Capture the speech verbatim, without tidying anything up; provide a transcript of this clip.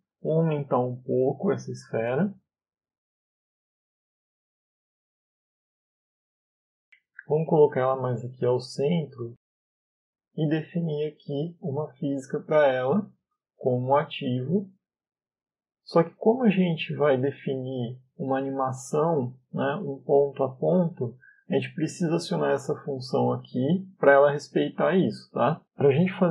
Vou aumentar um pouco essa esfera. Vamos colocar ela mais aqui ao centro e definir aqui uma física para ela como ativo. Só que como a gente vai definir uma animação, né, um ponto a ponto, a gente precisa acionar essa função aqui para ela respeitar isso, tá? Para a gente fazer